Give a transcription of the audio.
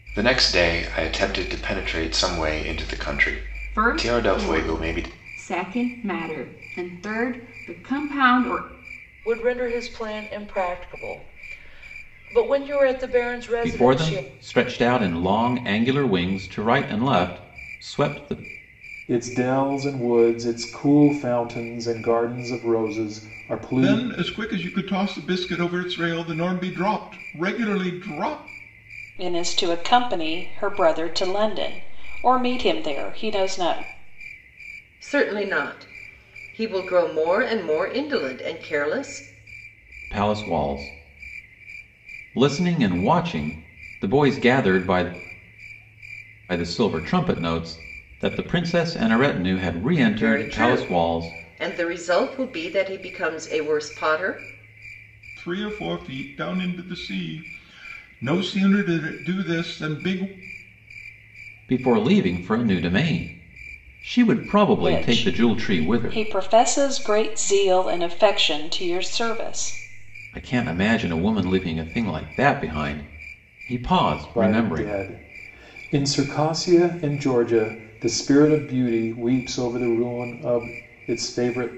The next day, I attempted to penetrate some way into the country. First, Tierra del Fuego may be... Second, matter. And third, the compound or... would render his plan impracticable. But when you were at the Baron's residence... Before them, stretched out in long, angular wings to right and left, swept the... Its dells and woods, its cool fountains and gardens of roses are plumed... Then, as quick as you could toss a biscuit over its rail, the Normanby dropped, regularly dropped. And is to accompany her brother to London, or meet him there, he knows not. Certainly not. He will grow more and more indolent and careless. Palace walls. Listening and watching, the boys gathered by the silver trumpet notes that the princess and her retinue had re-entered palace walls. And the result will be that he becomes a worse potter? 3 or 4 feet down into the sea. No sooner did it do this than big... Before leaving for a new domain. She would probably take the jewel tree with her. He professes great zeal and affection to your service. I can't imagine a woman leaving a thing like that behind. He paused, remembering. Dead. In Circassia and Georgia, the spirit of beauty weeps over the ruin of its favorite